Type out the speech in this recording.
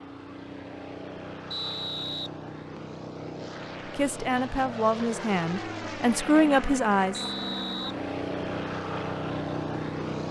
Kissed Anna Pavlovna's hand, and screwing up his eyes.